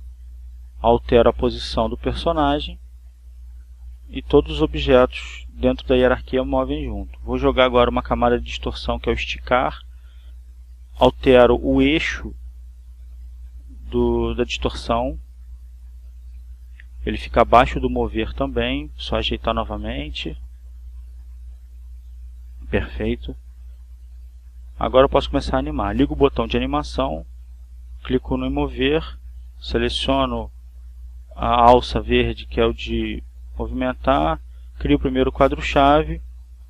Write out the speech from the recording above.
altero a posição do personagem e todos os objetos dentro da hierarquia movem junto. Vou jogar agora uma camada de distorção, que é o esticar. Altero o eixo da distorção. Ele fica abaixo do mover também, só ajeitar novamente. Perfeito. Agora eu posso começar a animar. Ligo o botão de animação, clico no mover, seleciono a alça verde, que é o de movimentar, crio o primeiro quadro-chave